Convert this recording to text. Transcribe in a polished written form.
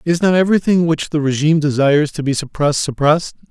Is not everything which the regime desires to be suppressed, suppressed?